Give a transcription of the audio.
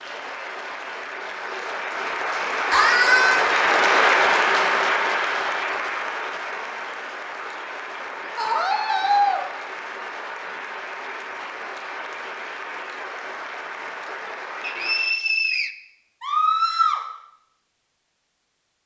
(no speech)